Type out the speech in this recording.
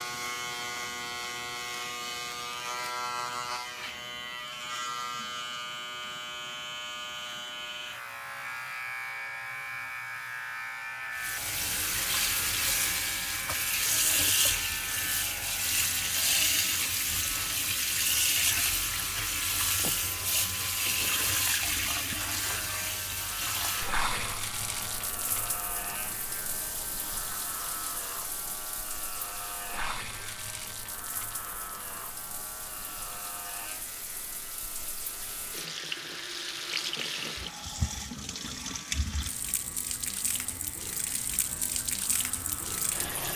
(no speech)